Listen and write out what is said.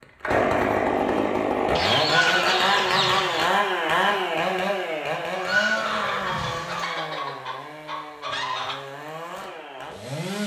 (no speech)